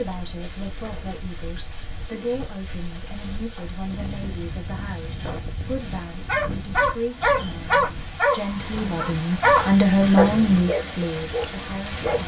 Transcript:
About it were proper eaters. The day opened and admitted one of the ladies of the house. Good bows and a discreet smile, gently bobbing under her long lace sleeves before a